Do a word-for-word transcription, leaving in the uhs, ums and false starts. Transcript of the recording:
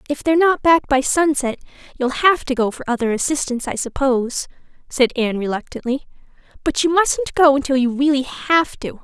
If they're not back by sunset, you'll have to go for other assistance, I suppose," said Anne reluctantly. "But you mustn't go until you really have to.